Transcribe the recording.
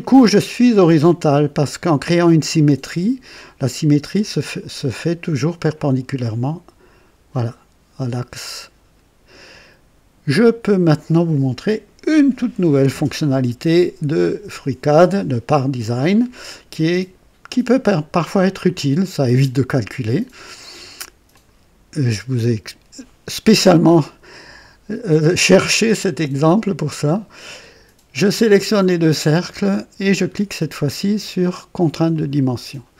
Du coup, je suis horizontal parce qu'en créant une symétrie, la symétrie se fait toujours perpendiculairement, voilà, à l'axe. Je peux maintenant vous montrer une toute nouvelle fonctionnalité de FruitCAD, de Part Design, qui peut parfois être utile, ça évite de calculer. Je vous ai spécialement cherché cet exemple pour ça. Je sélectionne les deux cercles et je clique cette fois-ci sur contrainte de dimension.